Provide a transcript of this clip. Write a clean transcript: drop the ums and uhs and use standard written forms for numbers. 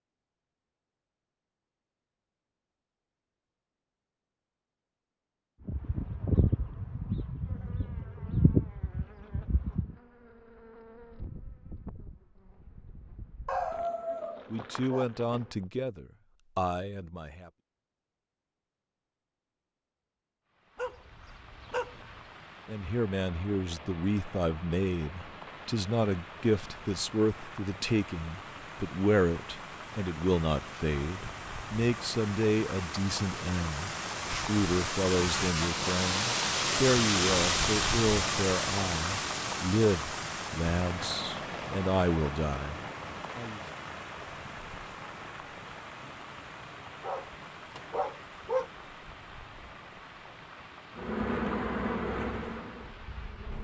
We two went on together, I and my happy. And here, man, here's the wreath I've made. 'Tis not a gift that's worth the taking, but wear it, and it will not fade. Make some day a decent end, shrewder fellows than your friend. Fare you well, for ill fare I. Live, lads, and I will die.